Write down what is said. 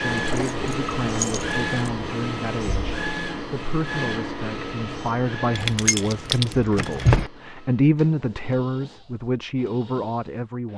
The clan was profound during that age. The personal respect inspired by Henry was considerable, and even the terrors with which he overawed everyone